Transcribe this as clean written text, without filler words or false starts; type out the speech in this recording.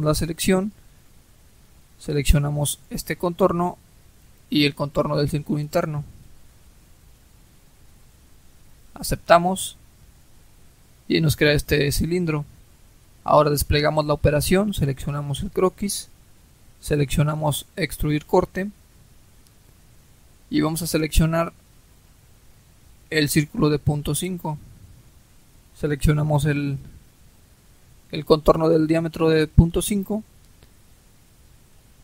la selección, seleccionamos este contorno y el contorno del círculo interno, aceptamos y nos crea este cilindro. Ahora desplegamos la operación, seleccionamos el croquis, seleccionamos extruir corte y vamos a seleccionar el círculo de punto 5. Seleccionamos el contorno del diámetro de punto 5